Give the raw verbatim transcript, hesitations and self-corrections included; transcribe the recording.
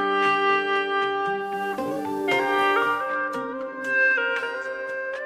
(no speech)